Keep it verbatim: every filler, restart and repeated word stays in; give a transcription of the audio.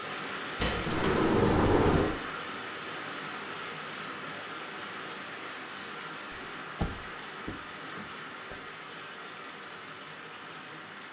(no speech)